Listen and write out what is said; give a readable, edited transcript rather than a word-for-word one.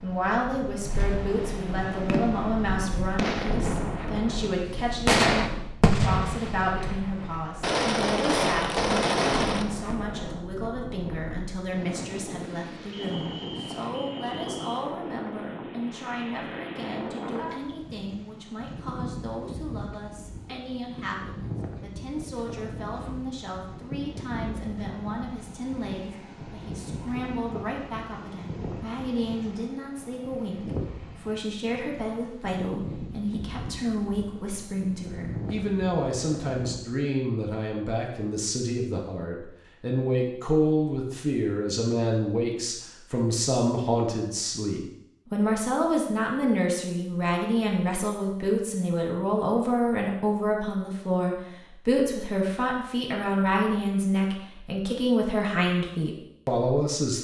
And while they whispered, Boots would let the little Mama Mouse run a piece. Then she would catch the egg and box it about between her paws. And there they sat, and didn't so much as wiggled a finger until their mistress had left the room. So let us all remember and try never again to do anything which might cause those who love us any unhappiness. The tin soldier fell from the shelf 3 times and bent one of his tin legs, but he scrambled right back up again. Raggedy Ann did not sleep a wink, for she shared her bed with Fido, and he kept her awake whispering to her. Even now I sometimes dream that I am back in the city of the heart, and wake cold with fear as a man wakes from some haunted sleep. When Marcella was not in the nursery, Raggedy Ann wrestled with Boots, and they would roll over and over upon the floor, Boots with her front feet around Raggedy Ann's neck and kicking with her hind feet. Follow us as